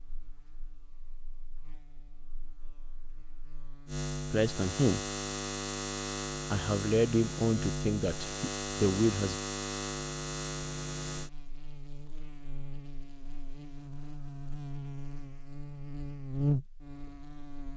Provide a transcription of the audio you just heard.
Christ on him. I have led him on to think that the will has